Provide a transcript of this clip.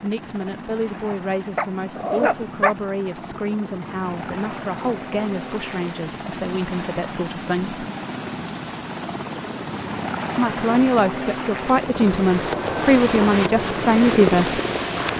Next minute, Billy the Boy raises the most awful corroboree of screams and howls, enough for a whole gang of bushrangers if they went in for that sort of thing. My colonial oath, Dick, you're quite the gentleman. Free with your money just the same as ever.